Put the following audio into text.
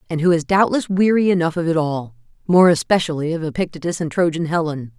and who is doubtless weary enough of it all, more especially of Epictetus and Trojan Helen.